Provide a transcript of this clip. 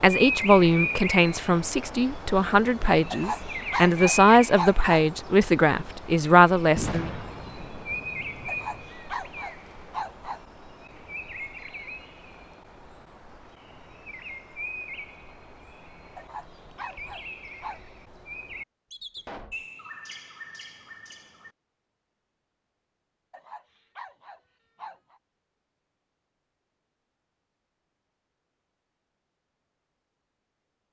as each volume contains from 60 to 100 pages and the size of the page lithographed is rather less than